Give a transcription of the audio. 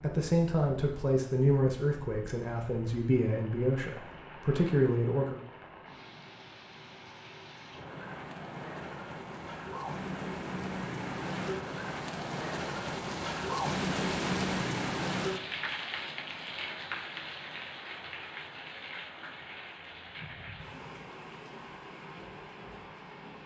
At the same time took place the numerous earthquakes in Athens, Euboea, and Boeotia, particularly at Orcus.